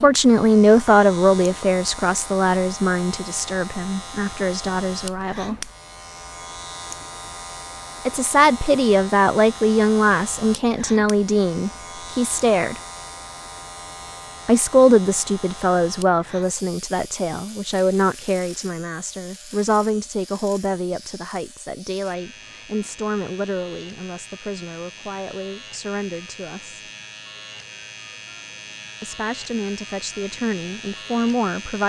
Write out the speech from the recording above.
Fortunately, no thought of worldly affairs crossed the latter's mind to disturb him after his daughter's arrival. "It's a sad pity of that likely young lass in Cantonelli Dean." He stared. I scolded the stupid fellows well for listening to that tale, which I would not carry to my master, resolving to take a whole bevy up to the heights at daylight and storm it literally unless the prisoner were quietly surrendered to us. Dispatched a man to fetch the attorney, and 4 more provided